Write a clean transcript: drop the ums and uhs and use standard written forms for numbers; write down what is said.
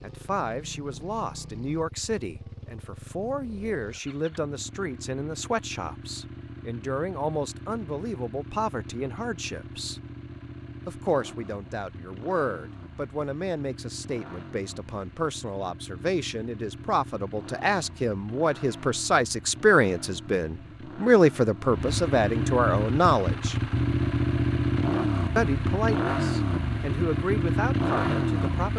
At 5, she was lost in New York City, and for 4 years she lived on the streets and in the sweatshops, enduring almost unbelievable poverty and hardships. Of course, we don't doubt your word, but when a man makes a statement based upon personal observation, it is profitable to ask him what his precise experience has been, merely for the purpose of adding to our own knowledge. Studied politeness, and who agreed without comment to the proposition